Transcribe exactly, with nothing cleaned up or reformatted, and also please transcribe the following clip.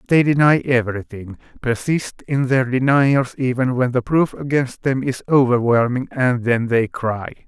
They deny everything, persist in their denials even when the proof against them is overwhelming, and then they cry.